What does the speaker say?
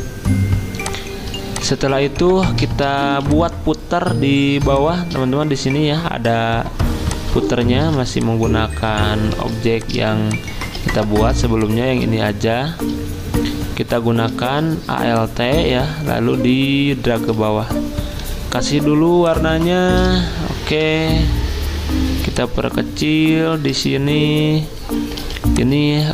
Setelah itu kita buat putar di bawah, teman-teman. Di sini ya ada puternya, masih menggunakan objek yang kita buat sebelumnya, yang ini aja. Kita gunakan ALT ya, lalu di drag ke bawah. Kasih dulu warnanya. Oke. Kita perkecil di sini. Ini